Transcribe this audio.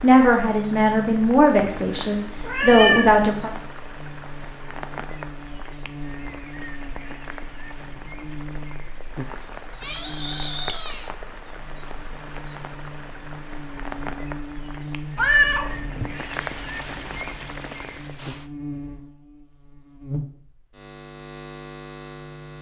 Never had his manner been more vexatious, though without depriving